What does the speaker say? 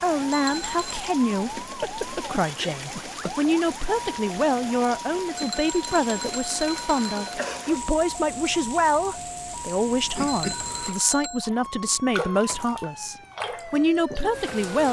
Oh, Lamb, how can you? Cried Jane. When you know perfectly well you're our own little baby brother that we're so fond of. You boys might wish as well. They all wished hard, for the sight was enough to dismay the most heartless. When you know perfectly well